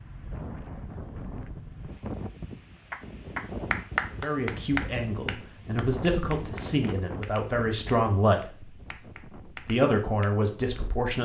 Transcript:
a very acute angle, and it was difficult to see in it without very strong light. The other corner was disproportionately